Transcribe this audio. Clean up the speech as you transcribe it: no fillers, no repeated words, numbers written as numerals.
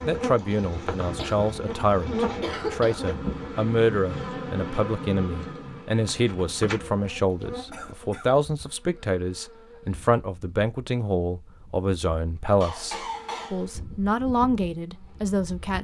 That tribunal pronounced Charles a tyrant, traitor, a murderer, and a public enemy, and his head was severed from his shoulders before thousands of spectators in front of the banqueting hall of his own palace. Not elongated as those of Cat